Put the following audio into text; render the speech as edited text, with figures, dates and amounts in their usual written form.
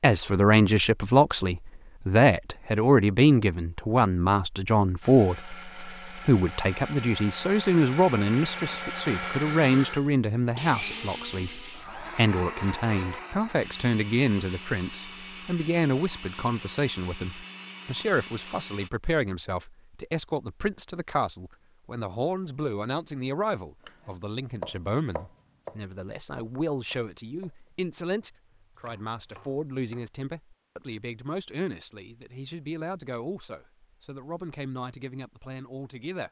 As for the rangership of Locksley, that had already been given to one Master John Ford, who would take up the duties so soon as Robin and Mistress Fitzooth could arrange to render him the house at Locksley, and all it contained. Halifax turned again to the Prince, and began a whispered conversation with him. The Sheriff was fussily preparing himself to escort the Prince to the castle when the horns blew, announcing the arrival of the Lincolnshire bowmen. "Nevertheless, I will show it to you, insolent!" cried Master Ford, losing his temper. Dudley begged most earnestly that he should be allowed to go also, so that Robin came nigh to giving up the plan altogether.